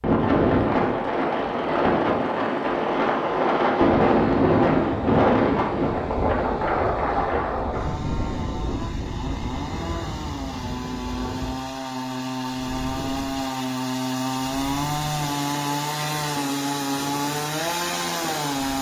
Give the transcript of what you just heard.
(no speech)